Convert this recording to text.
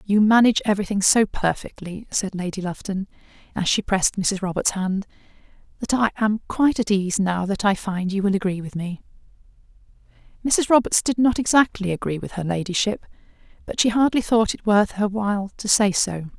"You manage everything so perfectly," said Lady Lufton, as she pressed Mrs. Roberts' hand, "that I am quite at ease now that I find you will agree with me." Mrs. Roberts did not exactly agree with her ladyship, but she hardly thought it worth her while to say so.